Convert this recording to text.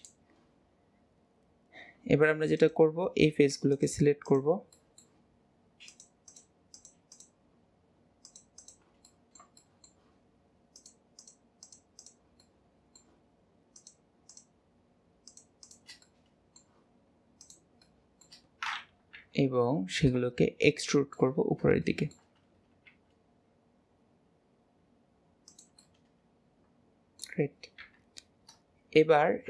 এবার আমরা যেটা করব এই ফেসগুলোকে সিলেক্ট করব, এবং সেগুলোকে এক্সট্রুড করব উপরের দিকে। গ্রেট। এবার